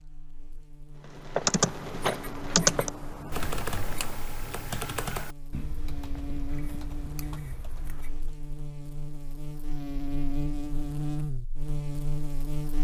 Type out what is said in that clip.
(no speech)